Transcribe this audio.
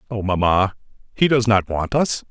Oh, Mamma, he does not want us.